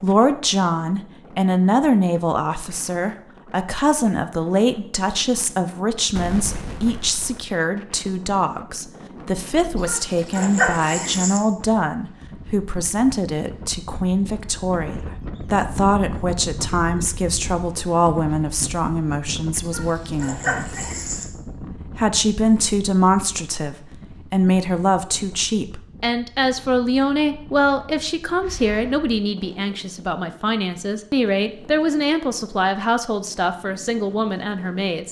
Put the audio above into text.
Lord John and another naval officer, a cousin of the late Duchess of Richmond's, each secured 2 dogs. The 5th was taken by General Dunn, who presented it to Queen Victoria. That thought, at which at times gives trouble to all women of strong emotions, was working in her. Had she been too demonstrative and made her love too cheap? And as for Leone, well, if she comes here, nobody need be anxious about my finances. At any rate, there was an ample supply of household stuff for a single woman and her maids.